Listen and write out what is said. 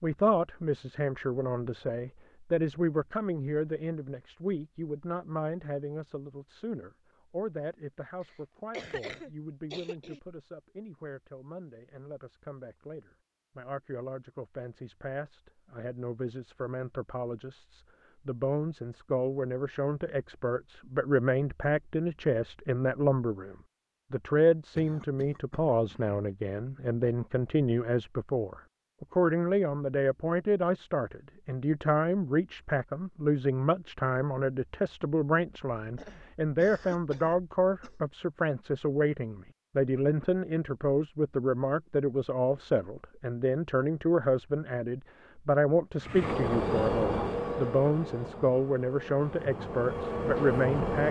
"We thought," Mrs. Hampshire went on to say, "that as we were coming here the end of next week, you would not mind having us a little sooner, or that, if the house were quite full, you would be willing to put us up anywhere till Monday and let us come back later." My archaeological fancies passed. I had no visits from anthropologists. The bones and skull were never shown to experts, but remained packed in a chest in that lumber room. The tread seemed to me to pause now and again, and then continue as before. Accordingly, on the day appointed, I started. In due time, reached Packham, losing much time on a detestable branch line, and there found the dog-cart of Sir Francis awaiting me. Lady Linton interposed with the remark that it was all settled, and then, turning to her husband, added, "But I want to speak to you for a moment." The bones and skull were never shown to experts, but remained packed